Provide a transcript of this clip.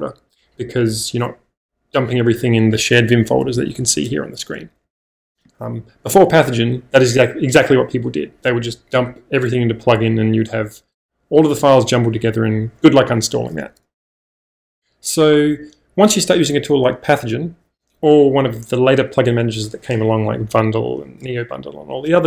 because you're not dumping everything in the shared Vim folders that you can see here on the screen. Before Pathogen, that is exactly what people did. They would just dump everything into Plugin and you'd have all of the files jumbled together, and good luck uninstalling that. So once you start using a tool like Pathogen, or one of the later plugin managers that came along like Vundle and NeoBundle and all the other